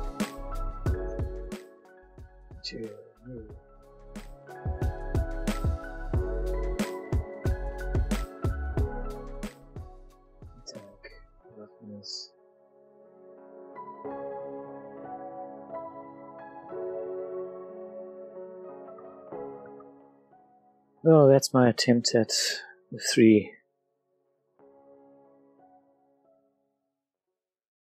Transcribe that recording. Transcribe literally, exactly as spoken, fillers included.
九日attack roughness well, that's my attempt at the three